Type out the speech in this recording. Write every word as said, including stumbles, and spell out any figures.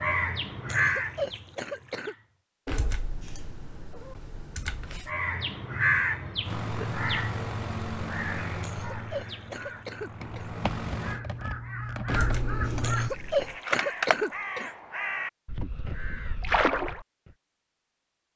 (no speech)